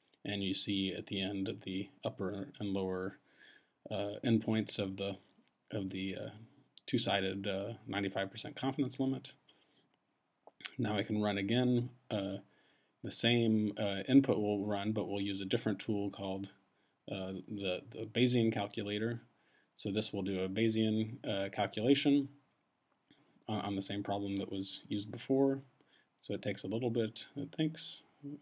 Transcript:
and you see at the end the upper and lower endpoints of the two-sided 95% confidence limit. Now I can run again. The same input will run, but we'll use a different tool called the Bayesian calculator. So this will do a Bayesian calculation on the same problem that was used before. So it takes a little bit, it thinks,